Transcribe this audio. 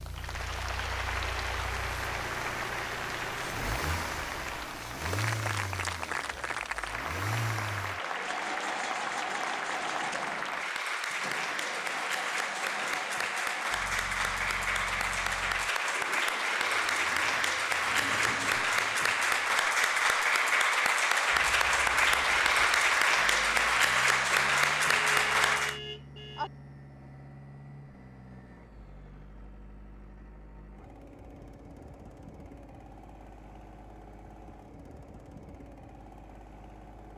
(no speech)